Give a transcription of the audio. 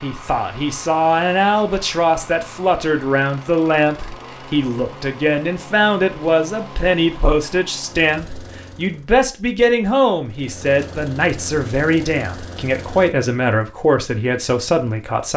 He thought he saw an albatross that fluttered round the lamp. He looked again and found it was a penny postage stamp. "You'd best be getting home," he said, "the nights are very damp," making it quite as a matter of course that he had so suddenly caught